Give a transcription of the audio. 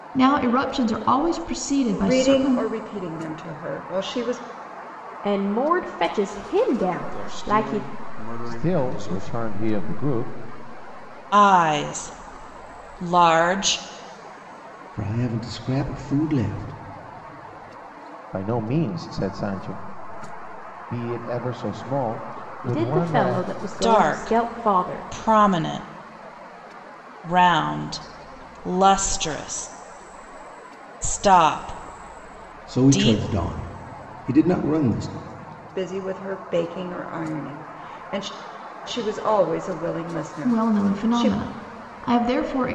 Now eruptions are always preceded by reading or repeating them to her while she was... And Mord fetches him down, like he... Still, returned he of the group. Eyes. Large. For I haven't a scrap of food left. By no means, said Sancho. Be it ever so small. Did the fellow that was dark, father. Prominent. Round. Lustrous. Stop. So we trudged on. He did not run this time. Busy with her baking or ironing, and she was always a willing listener. Well-known phenomenon. I have therefore